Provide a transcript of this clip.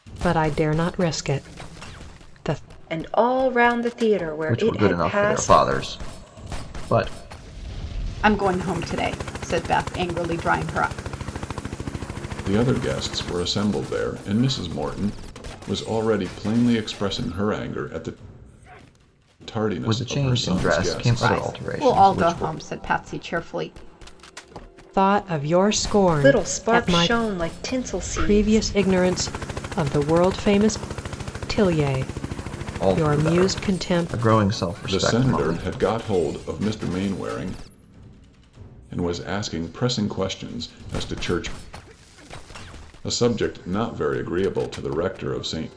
but I dare not risk it. And all round the theater where it had passed... Which were good enough for their fathers. But... I'm going home today, said Beth, angrily drying her eye. The other guests were assembled there, and Mrs. Morton was already plainly expressing her anger at the tardiness of her son's guests. We'll all go home, said Patsy cheerfully. Thought of your scorn little sparks shone like tinsel seeds. Previous ignorance of the world-famous Tillier. Your amused contempt. A growing self-respect. The senator had got hold of Mr. Mainwaring and was asking pressing questions as to church, a subject not very agreeable to the rector of St.